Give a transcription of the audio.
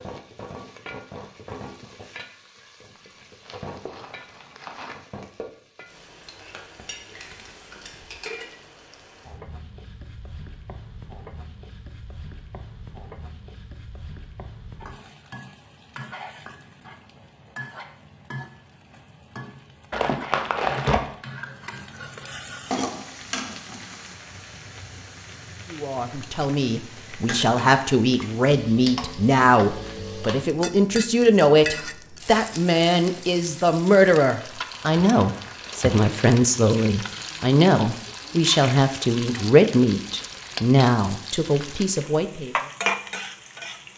Tell me, we shall have to eat red meat now. But if it will interest you to know it, that man is the murderer. I know, said my friend slowly. I know. We shall have to eat red meat now. Took a piece of white paper.